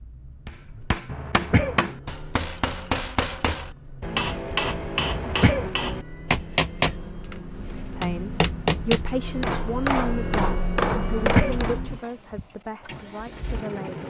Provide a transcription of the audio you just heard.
Pains. Your patience one moment longer until we see which of us has the best right to the leg.